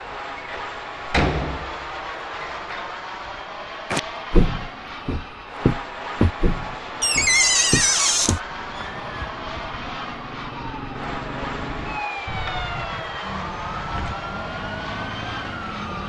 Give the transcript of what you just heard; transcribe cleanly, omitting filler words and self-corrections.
(no speech)